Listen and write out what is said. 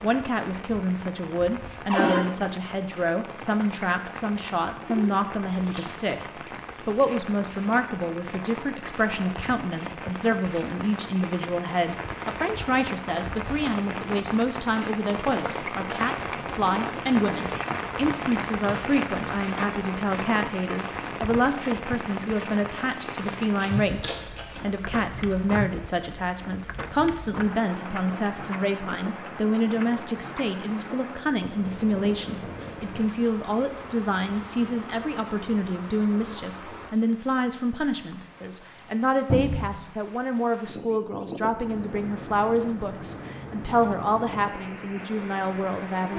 One cat was killed in such a wood, another in such a hedgerow, some entrapped, some shot, some knocked on the head with a stick. But what was most remarkable was the different expression of countenance observable in each individual head. A French writer says the 3 animals that waste most time over their toilet are cats, flies, and women. Instances are frequent, I am happy to tell cat haters, of illustrious persons who have been attached to the feline race, and of cats who have merited such attachment. Constantly bent upon theft and rapine, though in a domestic state, it is full of cunning and dissimulation. It conceals all its designs, seizes every opportunity of doing mischief, and then flies from punishment. And not a day passed without one or more of the schoolgirls dropping in to bring her flowers and books, and tell her all the happenings in the juvenile world of Avonlea.